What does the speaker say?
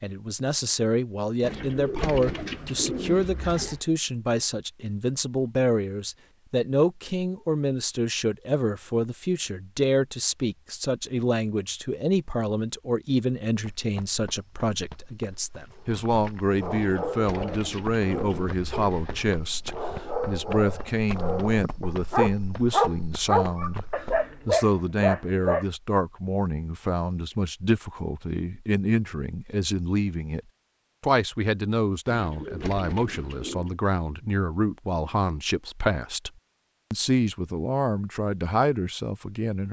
and it was necessary, while yet in their power, to secure the constitution by such invincible barriers, that no king or minister should ever for the future dare to speak such a language to any parliament or even entertain such a project against them. His long gray beard fell in disarray over his hollow chest, and his breath came and went with a thin whistling sound, as though the damp air of this dark morning found as much difficulty in entering as in leaving it. Twice we had to nose down and lie motionless on the ground near a root while Han's ships passed. Seized with alarm, tried to hide herself again in